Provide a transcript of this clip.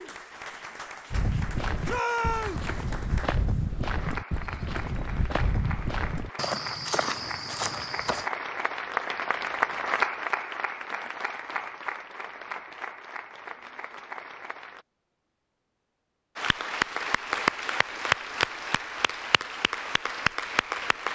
(no speech)